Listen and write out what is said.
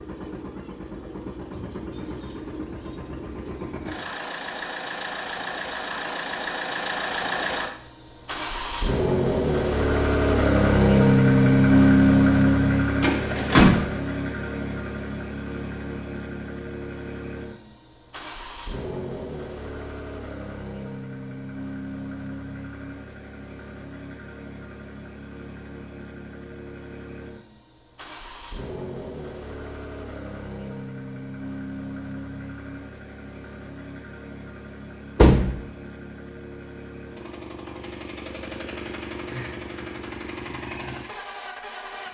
(no speech)